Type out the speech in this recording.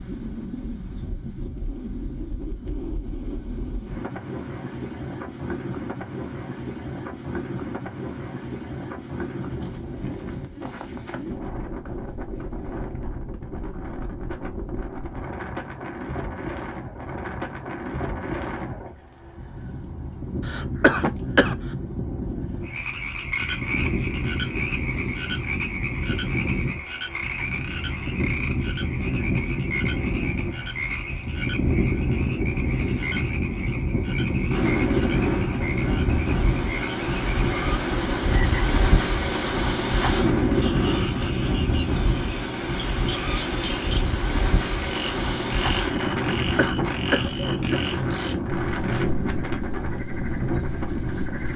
(no speech)